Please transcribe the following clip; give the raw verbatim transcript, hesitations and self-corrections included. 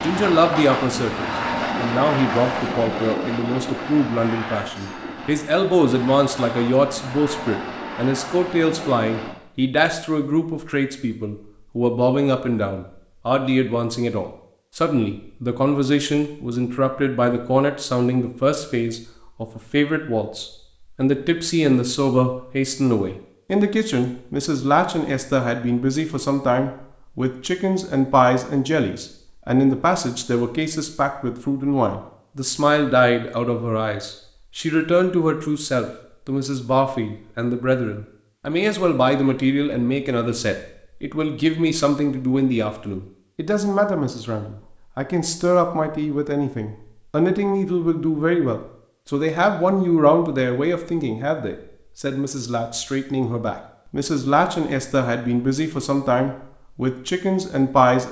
Ginger loved the upper circle, and now he rocked the polka in the most approved London fashion. His elbows advanced like a yacht's bowsprit, and his coattails flying, he dashed through a group of tradespeople who were bobbing up and down, hardly advancing at all. Suddenly, the conversation was interrupted by the cornet sounding the first phase of a favourite waltz, and the tipsy and the sober hastened away. In the kitchen, Missus Latch and Esther had been busy for some time with chickens and pies and jellies, and in the passage there were cases packed with fruit and wine. The smile died out of her eyes. She returned to her true self, to Missus Barfield and the brethren. "I may as well buy the material and make another set. It will give me something to do in the afternoon." "It doesn't matter, Missus Randall. I can stir up my tea with anything. A knitting needle will do very well." "So they have won you round to their way of thinking, have they?" said Missus Latch, straightening her back. Missus Latch and Esther had been busy for some time with chickens and pies